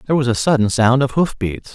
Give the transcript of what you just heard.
There was a sudden sound of hoofbeats.